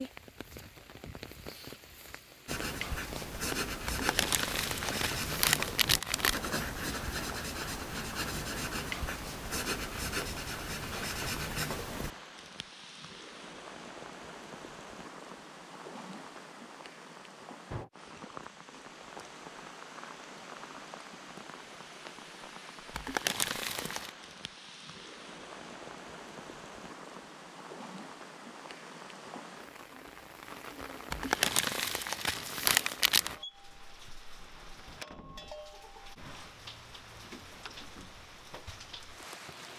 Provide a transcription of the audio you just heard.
(no speech)